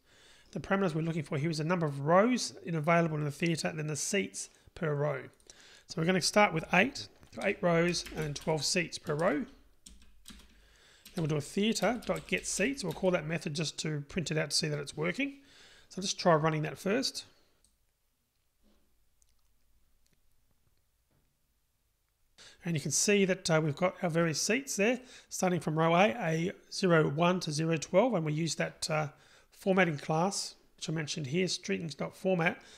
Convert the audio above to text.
The parameters we're looking for here is the number of rows available in the theatre and then the seats per row. So we're going to start with 8 rows and 12 seats per row. Then we'll do a theatre.getSeats. We'll call that method just to print it out to see that it's working. So just try running that first. And you can see that we've got our various seats there, starting from row A, A01 to 012, and we use that formatting class, which I mentioned here, strings.format,